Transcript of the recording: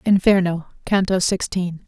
Inferno, Canto 16.